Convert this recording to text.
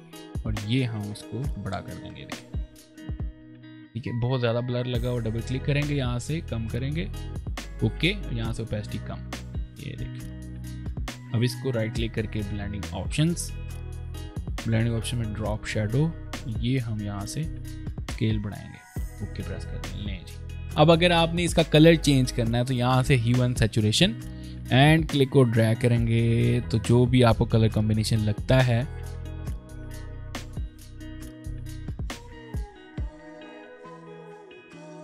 और ये हम उसको बड़ा कर देंगे, ठीक है। बहुत ज़्यादा ब्लर लगा और डबल क्लिक करेंगे, यहाँ से कम करेंगे, ओके, यहाँ से ओपेसिटी कम, ये देखिए। अब इसको राइट क्लिक करके ब्लेंडिंग ऑप्शंस, ब्लेंडिंग ऑप्शन में ड्रॉप शैडो, ये हम यहाँ से स्केल बढ़ाएंगे, ओके प्रेस कर दें जी। अब अगर आपने इसका कलर चेंज करना है तो यहाँ से hue and saturation and click को ड्रैग करेंगे, तो जो भी आपको कलर कॉम्बिनेशन लगता है